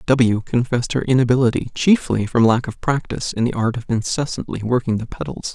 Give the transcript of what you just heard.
W confessed her inability, chiefly from lack of practice in the art of incessantly working the pedals.